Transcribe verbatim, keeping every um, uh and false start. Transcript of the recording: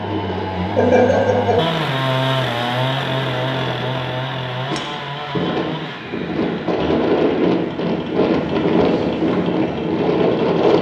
(no speech)